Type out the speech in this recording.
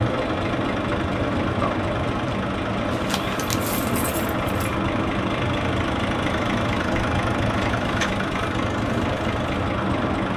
(no speech)